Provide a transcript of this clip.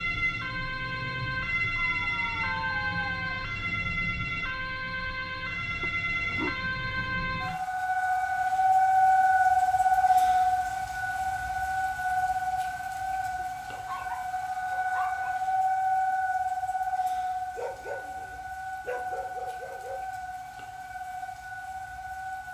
(no speech)